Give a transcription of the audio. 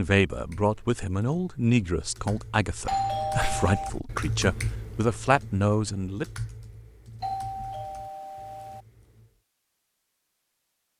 Weber brought with him an old negress called Agatha, a frightful creature with a flat nose and lip.